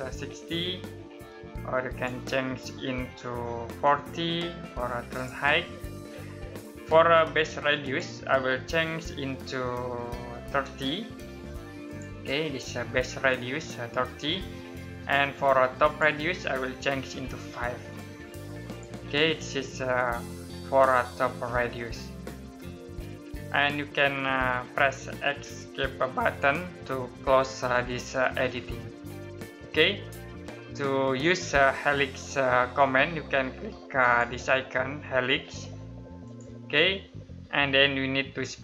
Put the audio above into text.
60, or you can change into 40 for a turn height. For a base radius, I will change into 30. Okay, this is base radius 30, and for a top radius I will change into 5. Okay, this is for a top radius. And you can press escape button to close this editing. Okay, to use helix command, you can click this icon helix. Okay, and then you need to